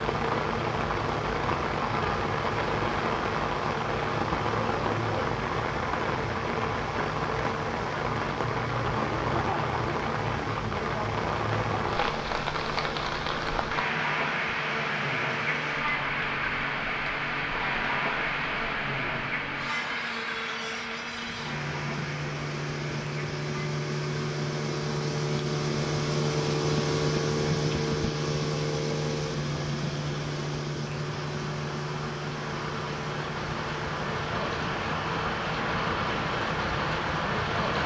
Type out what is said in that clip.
(no speech)